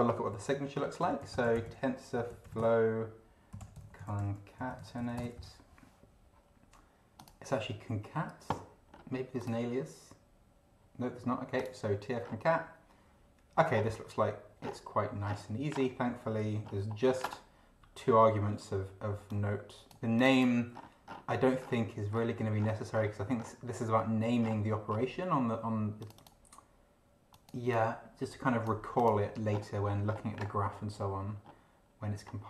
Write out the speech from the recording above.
Look at what the signature looks like. So TensorFlow concatenate. It's actually concat. Maybe there's an alias. No, there's not. Okay, so TF concat. Okay, this looks like it's quite nice and easy. Thankfully, there's just 2 arguments of note. The name, I don't think is really going to be necessary because I think this is about naming the operation yeah, just to kind of recall it later when looking at the graph and so on, when it's compiled.